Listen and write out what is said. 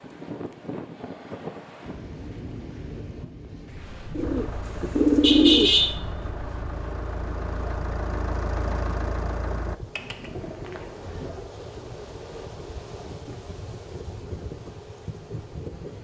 (no speech)